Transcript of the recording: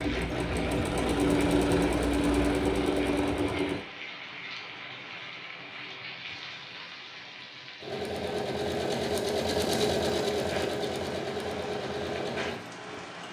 (no speech)